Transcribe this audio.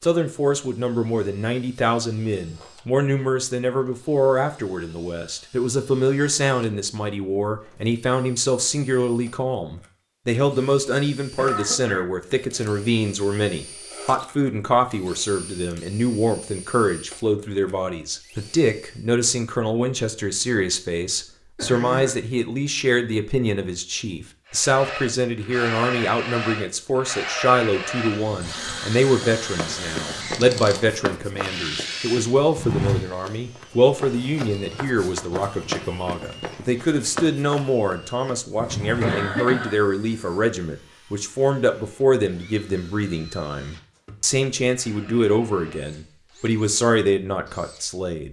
Southern force would number more than 90,000 men, more numerous than ever before or afterward in the West. It was a familiar sound in this mighty war, and he found himself singularly calm. They held the most uneven part of the center, where thickets and ravines were many. Hot food and coffee were served to them, and new warmth and courage flowed through their bodies. But Dick, noticing Colonel Winchester's serious face, surmised that he at least shared the opinion of his chief. The South presented here an army outnumbering its force at Shiloh 2-1, and they were veterans now, led by veteran commanders. It was well for the Northern Army, well for the Union that here was the Rock of Chickamauga. They could have stood no more, and Thomas, watching everything, hurried to their relief a regiment, which formed up before them to give them breathing time. Same chance he would do it over again, but he was sorry they had not caught Slade.